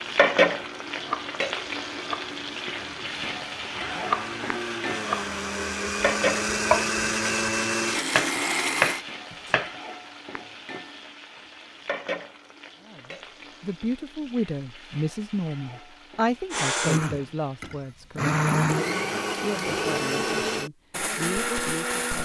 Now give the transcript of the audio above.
The beautiful widow, Mrs. Norman. I think I said those last words correctly.